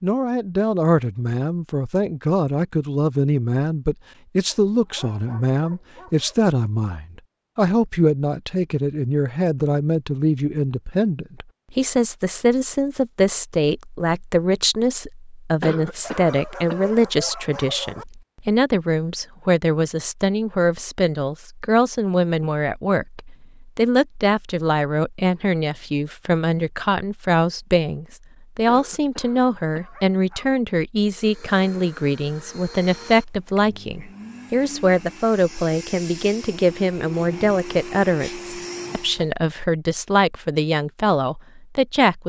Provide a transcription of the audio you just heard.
"Nor I ain't down 'earted, ma'am, for thank God I could love any man; but it's the looks on it, ma'am, it's that I mind. I hope you had not taken it in your head that I meant to leave you independent." He says the citizens of this state lack the richness of an aesthetic and religious tradition. In other rooms, where there was a stunning whir of spindles, girls and women were at work. They looked after Lyra and her nephew from under cotton frowsed bangs. They all seemed to know her, and returned her easy, kindly greetings with an effect of liking. Here's where the photoplay can begin to give him a more delicate utterance, of her dislike for the young fellow, that Jack